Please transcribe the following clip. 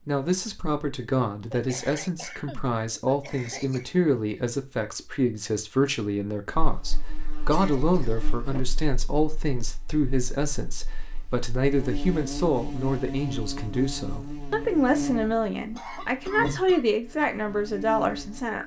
Now this is proper to God, that His essence comprise all things immaterially, as effects pre-exist virtually in their cause. God alone therefore understands all things through His essence, but neither the human soul nor the angels can do so. Nothing less than 1,000,000. I cannot tell you the exact numbers of dollars and cents.